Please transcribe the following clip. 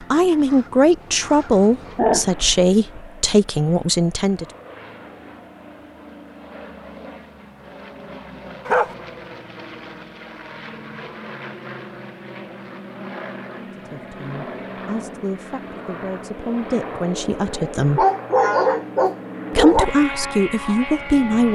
I am in great trouble, said she, taking what was intended. As to the effect of the words upon Dick when she uttered them. Come to ask you if you will be my